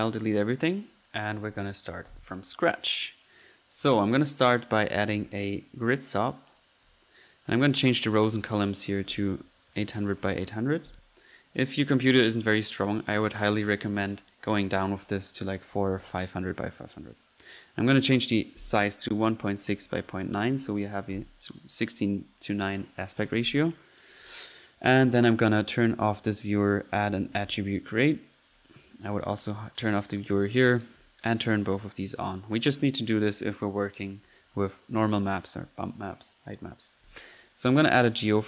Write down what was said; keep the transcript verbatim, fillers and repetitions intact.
I'll delete everything and we're gonna start from scratch. So I'm gonna start by adding a grid sub. And I'm gonna change the rows and columns here to eight hundred by eight hundred. If your computer isn't very strong, I would highly recommend going down with this to like four or five hundred by five hundred. I'm gonna change the size to one point six by zero point nine, so we have a sixteen to nine aspect ratio. And then I'm gonna turn off this viewer, add an attribute create. I would also turn off the viewer here and turn both of these on. We just need to do this if we're working with normal maps or bump maps, height maps. So I'm going to add a geo